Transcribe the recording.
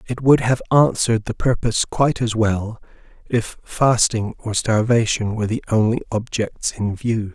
It would have answered the purpose quite as well if fasting or starvation were the only objects in view.